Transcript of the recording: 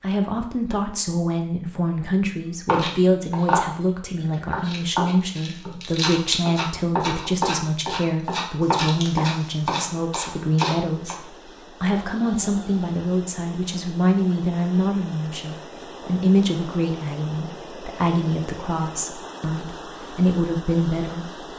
I have often thought so when, in foreign countries, where the fields and woods have looked to me like our English loamshire, the rich land tilled with just as much care, the woods rolling down the gentle slopes of the green meadows. I have come on something by the roadside which has reminded me that I am not in loamshire, an image of a great agony, the agony of the cross, and it would have been better.